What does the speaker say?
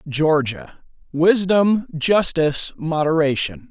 Georgia. Wisdom, justice, moderation.